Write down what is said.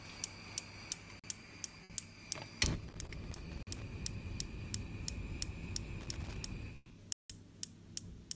(no speech)